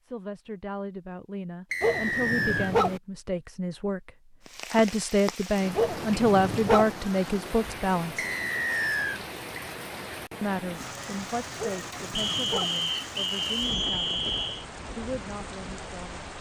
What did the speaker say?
Sylvester dallied about Lena until he began to make mistakes in his work. Had to stay at the bank until after dark to make his books balance. Matters in what state the Pennsylvanian or Virginian county, he would not let his daughter